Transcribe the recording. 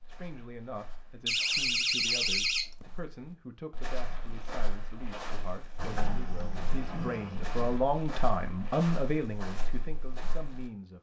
Strangely enough, as it seemed to the others, the person who took the ghastly silence least to heart was the Negro. He strained for a long time unavailingly to think of some means of